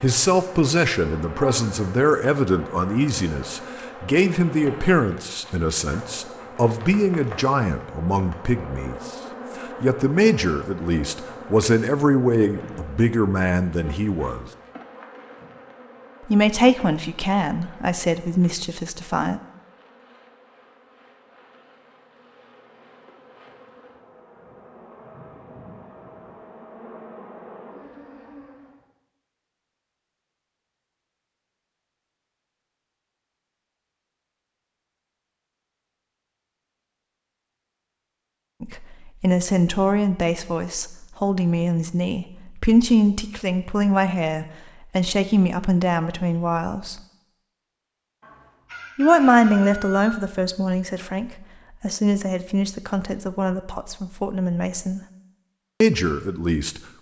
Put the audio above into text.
His self-possession in the presence of their evident uneasiness gave him the appearance, in a sense, of being a giant among pygmies. Yet the Major, at least, was in every way a bigger man than he was. "You may take one if you can," I said with mischievous defiance. In a stentorian bass voice, holding me on his knee, pinching, tickling, pulling my hair, and shaking me up and down between whiles. "You won't mind being left alone for the first morning," said Frank, as soon as they had finished the contents of one of the pots from Fortnum and Mason. The Major, at least,